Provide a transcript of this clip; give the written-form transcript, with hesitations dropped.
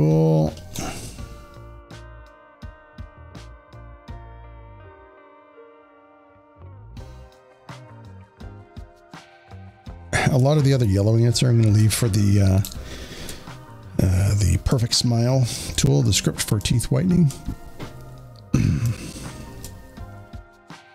Cool. A lot of the other yellow ants I'm going to leave for the Perfect Smile tool, the script for teeth whitening.